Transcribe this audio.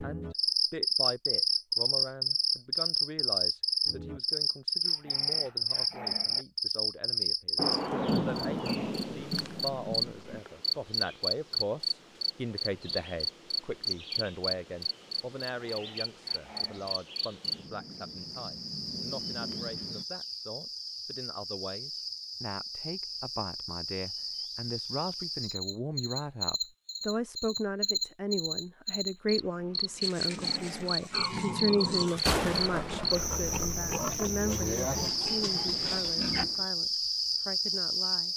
And, bit by bit, Romoran had begun to realise that he was going considerably more than halfway to meet this old enemy of his, and that Aemon seemed far on as ever. Not in that way, of course. He indicated the head, quickly turned away again, of an airy old youngster with a large bunch of black satin tie. Not in admiration of that sort, but in other ways. Now, take a bite, my dear, and this raspberry vinegar will warm you right up. Though I spoke not of it to anyone, I had a great longing to see my Uncle Hugh's wife, concerning whom I had heard much, both good and bad. Remembering that I had seen in the parlour in silence, for I could not lie.